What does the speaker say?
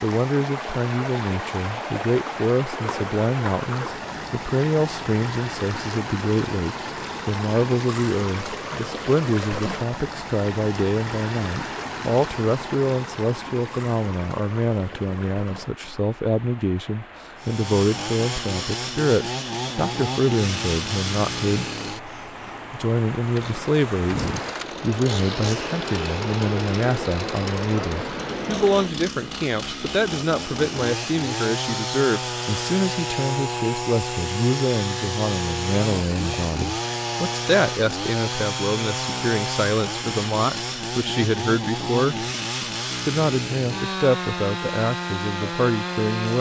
the wonders of primeval nature, the great forests and sublime mountains, the perennial streams and sources of the great lake, the marvels of the earth, the splendours of the tropic sky by day and by night, all terrestrial and celestial phenomena, are manna to a man of such self-abnegation and devoted philanthropic spirit. Dr. Frelinghuysen had not heard join in any of the slave raids usually made by his countrymen, the men of Nyassa, on their neighbours. "We belong to different camps, but that does not prevent my esteeming her as she deserves." As soon as he turned his face westward, Musa and Johanan ran away in a body. "What's that?" asked Anna Pavlovna, securing silence for the mot, which she had heard before. She could not advance a step without the axes of the party clearing the way.